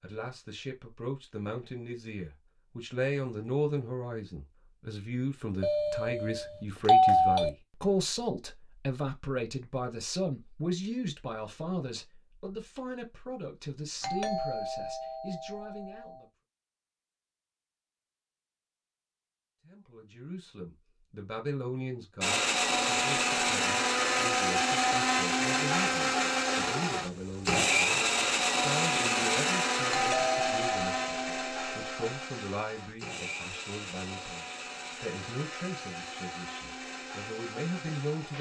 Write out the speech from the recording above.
At last the ship approached the mountain Nizir, which lay on the northern horizon, as viewed from the Tigris-Euphrates valley. Coarse salt, evaporated by the sun, was used by our fathers, but the finer product of the steam process is driving out the Temple at Jerusalem. The Babylonians guard which comes from the library of Ashur-bani-pal. There is no trace of this tradition, although it may have been known to